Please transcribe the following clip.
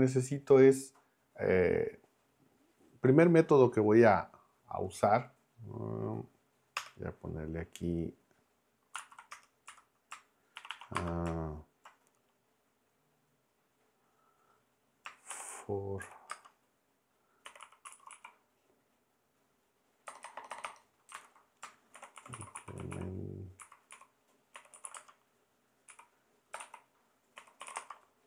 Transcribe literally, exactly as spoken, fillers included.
necesito es, eh, primer método que voy a, a usar, um, voy a ponerle aquí, uh, for,